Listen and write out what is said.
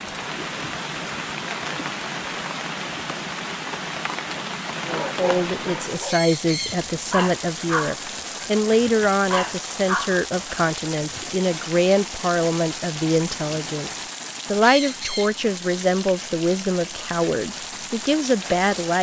Hold its assizes at the summit of Europe, and later on at the center of continents in a grand parliament of the intelligent. The light of torches resembles the wisdom of cowards. It gives a bad light.